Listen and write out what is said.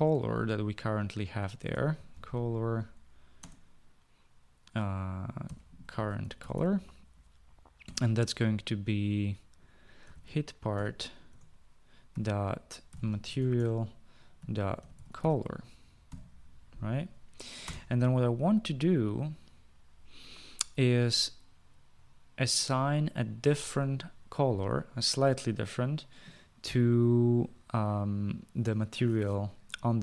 color that we currently have there. Color, current color, and that's going to be hit part dot material dot color, right? And then what I want to do is assign a different color, a slightly different, to the material